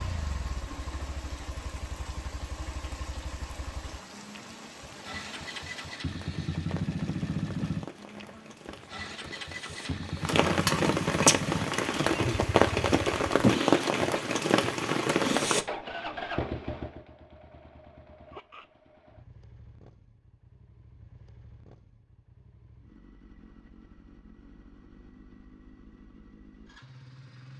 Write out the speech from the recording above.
(no speech)